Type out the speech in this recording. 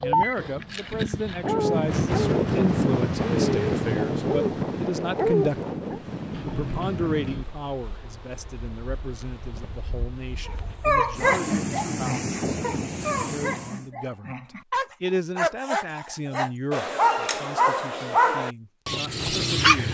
In America, the president exercises a certain influence on state affairs, but he does not conduct them. The preponderating power is vested in the representatives of the whole nation, the majority of whose powers are conferred on the government. It is an established axiom in Europe that constitutional king cannot persevere